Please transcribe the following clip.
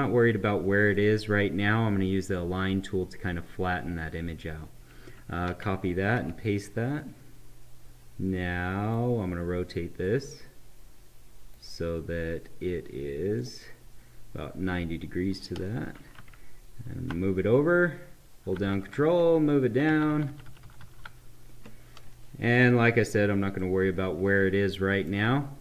not worried about where it is right now. I'm going to use the align tool to kind of flatten that image out. Copy that and paste that. Now I'm going to rotate this so that it is about 90 degrees to that. And move it over, hold down Control, move it down. And like I said, I'm not going to worry about where it is right now.